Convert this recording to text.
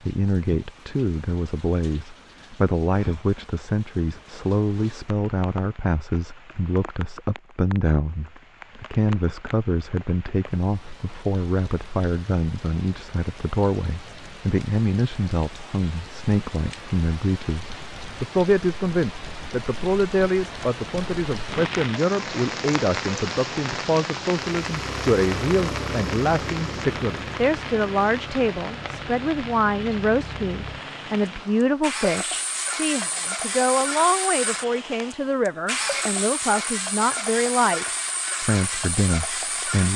The inner gate, too, there was ablaze, by the light of which the sentries slowly spelled out our passes and looked us up and down. The canvas covers had been taken off the 4 rapid-fire guns on each side of the doorway, and the ammunition belts hung snake-like from their breeches. The Soviet is convinced that the proletariat of the countries of Western Europe will aid us in conducting the cause of socialism to a real and lasting victory. There stood a large table, spread with wine and roast meat, and a beautiful fish. He had to go a long way before he came to the river, and Little Klaus was not very light. France for dinner.